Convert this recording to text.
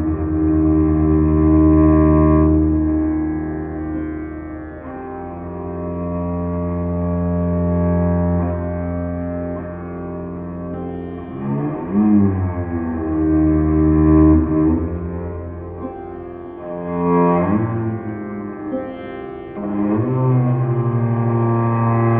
(no speech)